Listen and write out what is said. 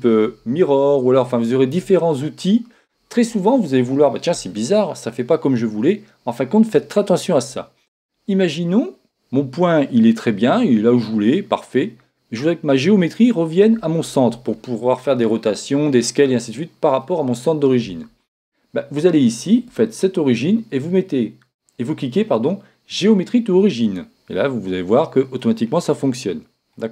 mirror, ou alors, enfin, vous aurez différents outils. Très souvent, vous allez vouloir, bah, tiens, c'est bizarre, ça ne fait pas comme je voulais. En fin de compte, faites très attention à ça. Imaginons, mon point, il est très bien, il est là où je voulais, parfait. Je voudrais que ma géométrie revienne à mon centre pour pouvoir faire des rotations, des scales et ainsi de suite par rapport à mon centre d'origine. Bah, vous allez ici, vous faites cette origine et vous cliquez, géométrie to origine. Et là, vous allez voir que automatiquement ça fonctionne.